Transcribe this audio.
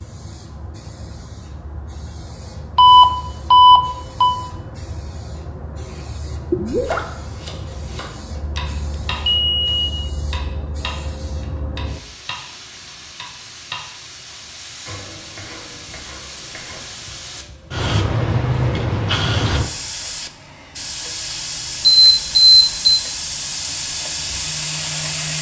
(no speech)